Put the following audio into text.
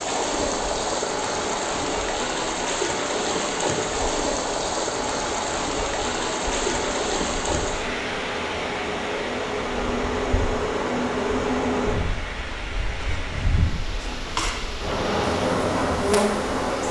(no speech)